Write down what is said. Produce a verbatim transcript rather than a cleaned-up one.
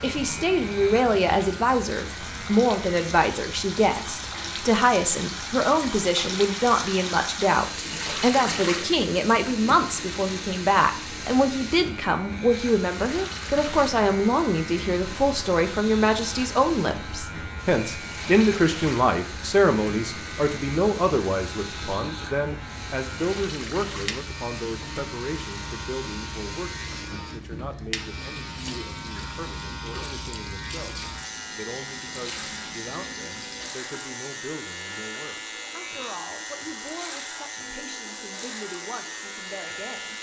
If he stayed with Rumelia as advisor, more than advisor, she guessed, to Hyacinth her own position would not be in much doubt. And as for the king, it might be months before he came back, and when he did come, would he remember her? But of course I am longing to hear the full story from your Majesty's own lips. Hence, in the Christian life, ceremonies are to be no otherwise looked upon than as builders and workmen look upon those preparations for building or working, which are not made with any view of being permanent or anything in themselves, but only because without them there could be no building and no work. After all, what you bore with such patience and dignity once, you can bear again.